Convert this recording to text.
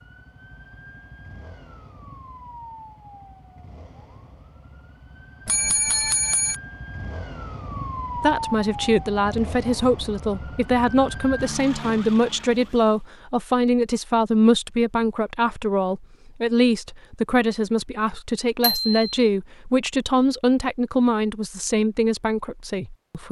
That might have cheered the lad and fed his hopes a little, if there had not come at the same time the much-dreaded blow of finding that his father must be a bankrupt after all. At least, the creditors must be asked to take less than their due, which to Tom's untechnical mind was the same thing as bankruptcy.